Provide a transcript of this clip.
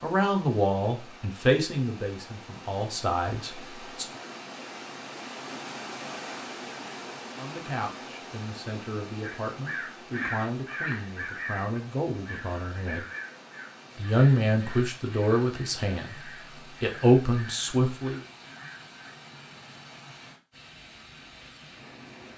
Around the wall and facing the basin from all sides, on the couch in the center of the apartment reclined a queen with a crown of gold upon her head. The young man pushed the door with his hand. It opened swiftly.